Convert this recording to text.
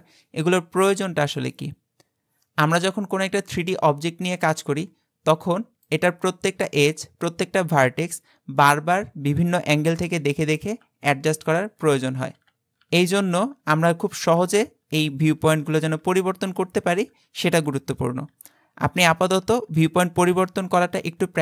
এগুলোর প্রয়োজনটা আসলে কি? আমরা যখন কোনো একটা 3D অবজেক্ট নিয়ে কাজ করি তখন এটার প্রত্যেকটা এজ, প্রত্যেকটা ভার্টেক্স বারবার বিভিন্ন অ্যাঙ্গেল থেকে দেখে দেখে অ্যাডজাস্ট করার প্রয়োজন হয়। এই জন্য আমরা খুব সহজে এই ভিউ পয়েন্টগুলো যেন পরিবর্তন করতে পারি সেটা গুরুত্বপূর্ণ। আপনি আপাতত ভিউ পয়েন্ট পরিবর্তন করাটা একটু